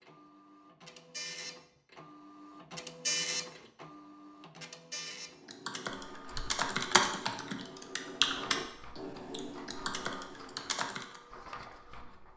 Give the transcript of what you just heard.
(no speech)